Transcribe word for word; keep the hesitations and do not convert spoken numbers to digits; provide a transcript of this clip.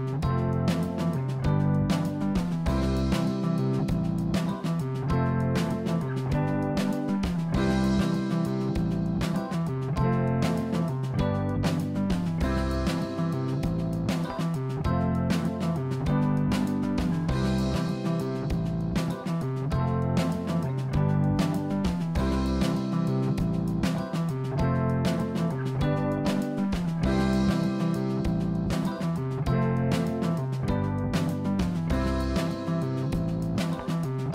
(no speech)